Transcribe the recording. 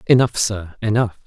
Enough, sir, enough.